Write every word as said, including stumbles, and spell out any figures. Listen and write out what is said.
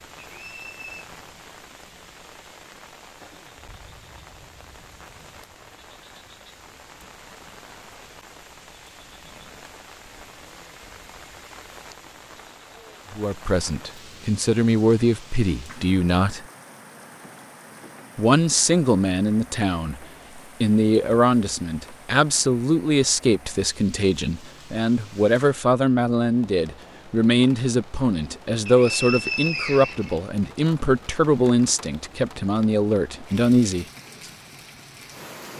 Who are present, consider me worthy of pity, do you not? One single man in the town, in the arrondissement, absolutely escaped this contagion, and, whatever Father Madeleine did, remained his opponent, as though a sort of incorruptible and imperturbable instinct kept him on the alert and uneasy.